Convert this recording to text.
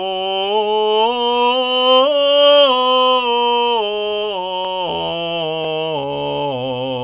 (no speech)